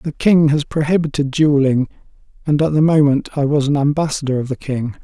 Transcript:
The king has prohibited duelling, and at the moment I was an ambassador of the king.